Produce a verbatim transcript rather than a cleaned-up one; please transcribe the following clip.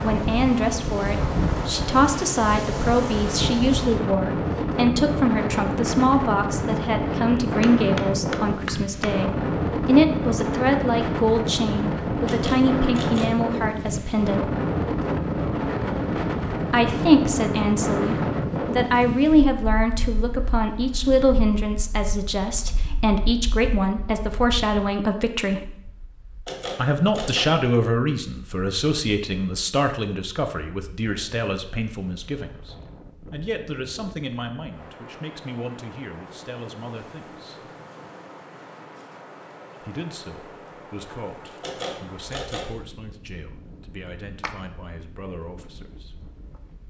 When Anne dressed for it, she tossed aside the pearl beads she usually wore, and took from her trunk the small box that had come to Green Gables on Christmas Day. In it was a thread-like gold chain with a tiny pink enamel heart as a pendant. "I think," said Anne slowly, "that I really have learned to look upon each little hindrance as a jest, and each great one as the foreshadowing of victory." I have not the shadow of a reason for associating the startling discovery with dear Stella's painful misgivings, and yet there is something in my mind which makes me want to hear what Stella's mother thinks. He did so, was caught, and was sent to Portsmouth jail to be identified by his brother officers.